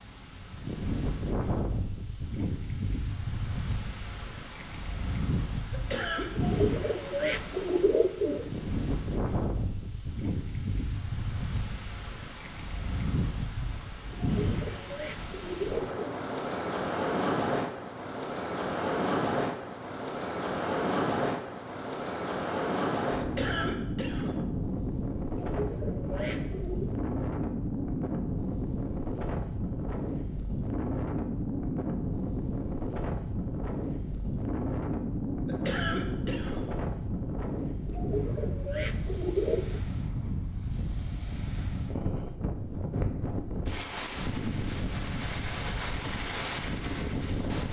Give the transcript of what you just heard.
(no speech)